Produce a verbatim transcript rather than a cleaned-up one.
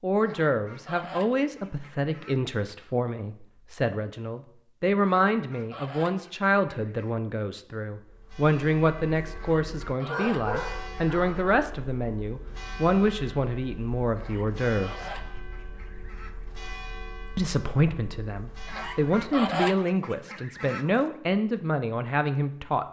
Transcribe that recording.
"Hors d'oeuvres have always a pathetic interest for me," said Reginald. "They remind me of one's childhood that one goes through, wondering what the next course is going to be like, and during the rest of the menu one wishes one had eaten more of the hors d'oeuvres." Disappointment to them! They wanted him to be a linguist, and spent no end of money on having him taught